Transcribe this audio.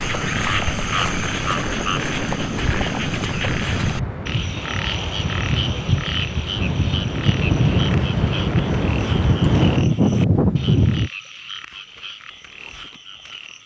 (no speech)